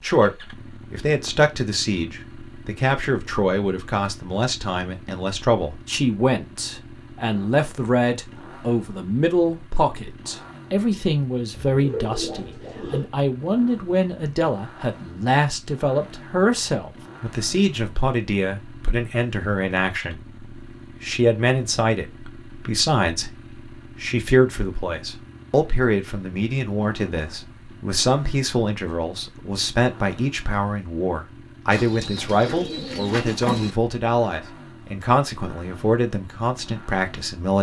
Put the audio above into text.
In short, if they had stuck to the siege, the capture of Troy would have cost them less time and less trouble. She went and left the red over the middle pocket. Everything was very dusty, and I wondered when Adela had last developed herself. But the siege of Potidaea put an end to her inaction. She had men inside it. Besides, she feared for the place. The whole period from the Median War to this, with some peaceful intervals, was spent by each power in war, either with its rival or with its own revolted allies, and consequently afforded them constant practice in military